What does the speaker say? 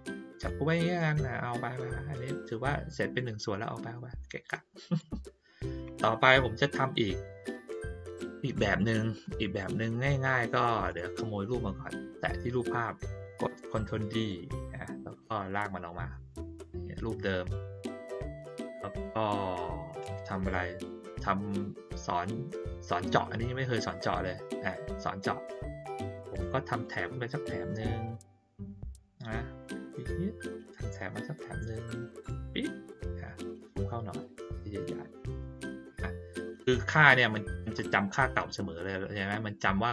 จับกูไปกันเอาไปอันนี้ถือว่าเสร็จเป็น1ส่วนแล้วเอาไปเกะกะ ต่อไปผมจะทำอีกแบบหนึ่งง่ายๆก็เดี๋ยวขโมยรูปมาก่อนแตะที่รูปภาพกด Ctrl D แล้วก็ลากมันออกมารูปเดิมแล้วก็ทำอะไรทำสอนเจาะอันนี้ไม่เคยสอนเจาะเลยสอนเจาะผมก็ทำแถบไปสักแถบหนึ่งนะทำแถบมาสักแถบหนึ่งปิ๊บเข้าหน่อยใหญ่ๆคือค่าเนี่ยมันจะจำค่าเก่าเสมอเลยใช่ไหมมันจำว่า